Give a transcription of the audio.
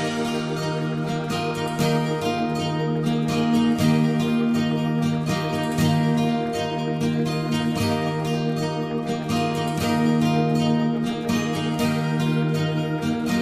(no speech)